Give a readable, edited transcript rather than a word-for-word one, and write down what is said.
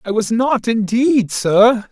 "I was not indeed, sir."